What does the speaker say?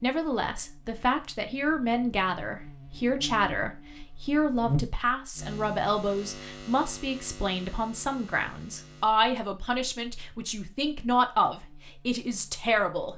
Nevertheless, the fact that here men gather, here chatter, here love to pass and rub elbows, must be explained upon some grounds. "I have a punishment which you think not of. It is terrible!"